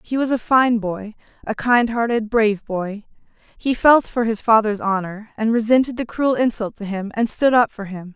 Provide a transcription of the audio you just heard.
He was a fine boy, a kind-hearted, brave boy. He felt for his father's honor, and resented the cruel insult to him, and stood up for him.